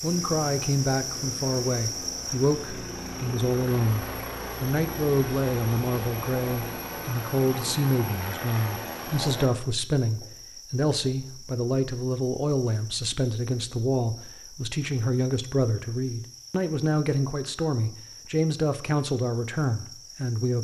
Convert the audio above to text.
One cry came back from far away. He woke and was all alone. The night robe lay on the marble grey, and the cold sea maiden was gone. Mrs. Duff was spinning, and Elsie, by the light of a little oil lamp suspended against the wall, was teaching her youngest brother to read. The night was now getting quite stormy. James Duff counselled our return, and we obeyed.